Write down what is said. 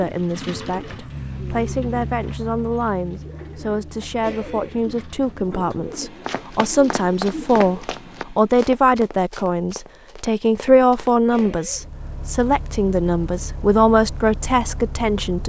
in this respect, placing their ventures on the lines so as to share the fortunes of 2 compartments, or sometimes of 4, or they divided their coins, taking 3 or 4 numbers, selecting the numbers with almost grotesque attention to